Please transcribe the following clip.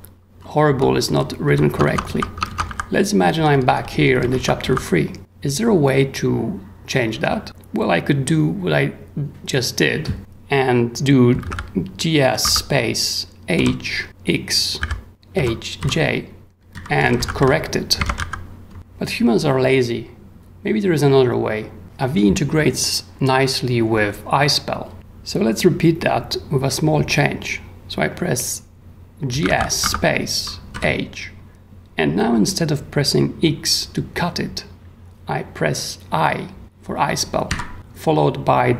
Horrible is not written correctly. Let's imagine I'm back here in the chapter 3. Is there a way to change that? Well, I could do what I just did and do gs space hxhj and correct it. But humans are lazy. Maybe there is another way. A v integrates nicely with ispell. So let's repeat that with a small change. So I press gs space h, and now instead of pressing x to cut it, I press I for ispell, followed by